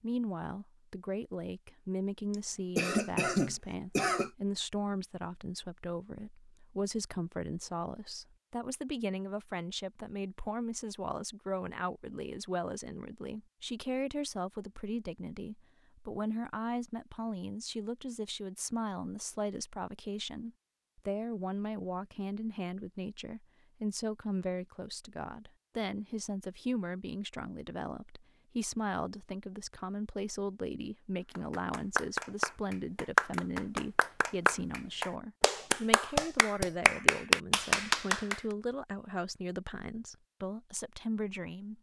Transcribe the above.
Meanwhile, the Great Lake, mimicking the sea in its vast expanse, and the storms that often swept over it, was his comfort and solace. That was the beginning of a friendship that made poor Mrs. Wallace groan outwardly as well as inwardly. She carried herself with a pretty dignity, but when her eyes met Pauline's, she looked as if she would smile on the slightest provocation. There one might walk hand in hand with nature, and so come very close to God. Then, his sense of humor being strongly developed, he smiled to think of this commonplace old lady making allowances for the splendid bit of femininity he had seen on the shore. "You may carry the water there," the old woman said, pointing to a little outhouse near the pines. A September dream.